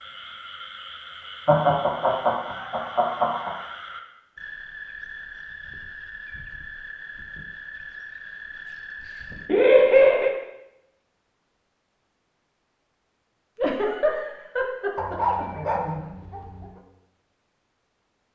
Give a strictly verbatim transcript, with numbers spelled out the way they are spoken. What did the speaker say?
(no speech)